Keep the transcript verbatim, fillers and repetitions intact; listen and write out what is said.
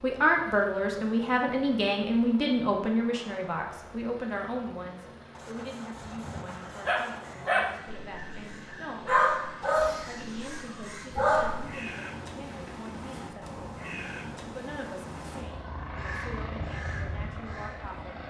We aren't burglars, and we haven't any gang, and we didn't open your missionary box. We opened our own ones, but we didn't have to use the money for our own. Put it back. And no, I mean, the answer was she didn't have one hand. But none of us are the same. So we naturally walked off of it.